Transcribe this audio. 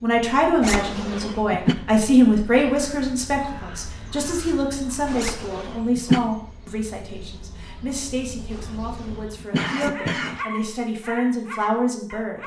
When I try to imagine him as a boy, I see him with gray whiskers and spectacles, just as he looks in Sunday school, only small recitations. Miss Stacy takes them off in the woods for a field day, and they study ferns and flowers and birds.